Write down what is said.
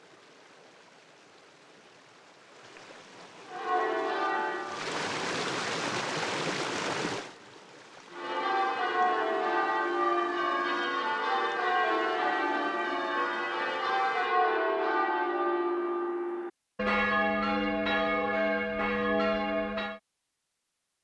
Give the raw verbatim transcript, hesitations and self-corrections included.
(no speech)